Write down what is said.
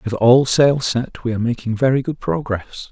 With all sails set, we are making very good progress.